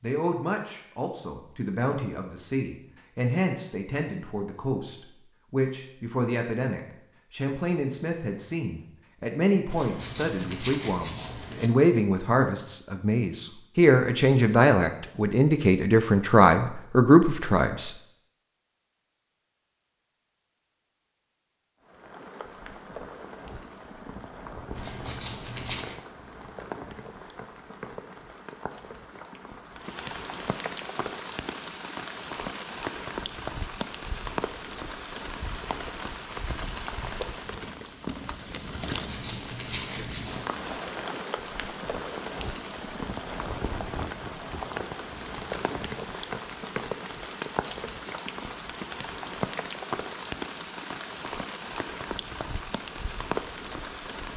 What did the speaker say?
They owed much, also, to the bounty of the sea, and hence they tended toward the coast, which, before the epidemic, Champlain and Smith had seen, at many points studded with wigwams, and waving with harvests of maize. Here, a change of dialect would indicate a different tribe or group of tribes.